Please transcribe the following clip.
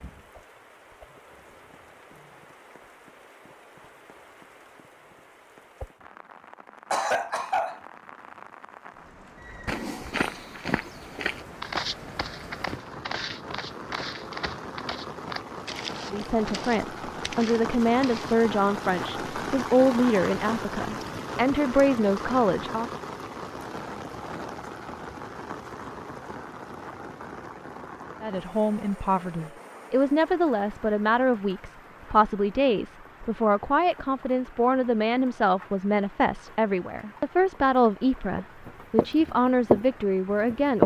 Sent to France, under the command of Sir John French, his old leader in Africa, entered Brasenose College. At home in poverty. It was nevertheless but a matter of weeks, possibly days, before a quiet confidence born of the man himself was manifest everywhere. The first battle of Ypres, the chief honors of victory were again